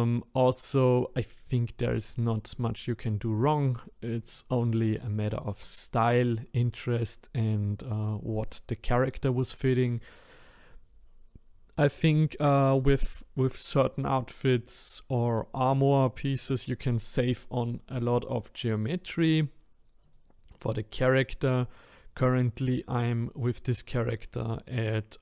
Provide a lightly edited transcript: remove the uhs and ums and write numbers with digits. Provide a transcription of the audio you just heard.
Also, I think there's not much you can do wrong. It's only a matter of style, interest, and what the character was fitting. I think with certain outfits or armor pieces, you can save on a lot of geometry for the character. Currently, I'm with this character at